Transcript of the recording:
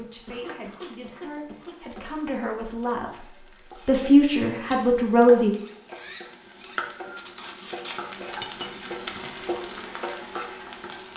which fate had cheated her had come to her with love. The future had looked rosy.